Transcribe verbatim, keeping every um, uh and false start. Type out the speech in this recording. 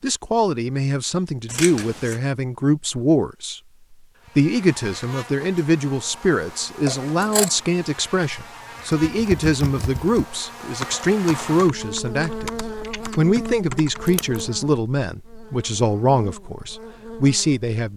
This quality may have something to do with their having groups' wars. The egotism of their individual spirits is allowed scant expression, so the egotism of the groups is extremely ferocious and active. When we think of these creatures as little men, which is all wrong of course, we see they have